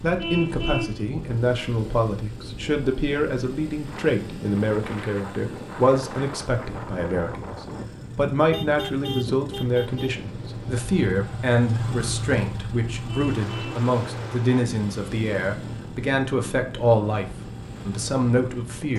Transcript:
That incapacity in national politics should appear as a leading trait in American character was unexpected by Americans, but might naturally result from their conditions. The fear and restraint which brooded amongst the denizens of the air began to affect all life, and some note of fear